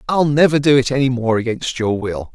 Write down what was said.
I'll never do it anymore against your will.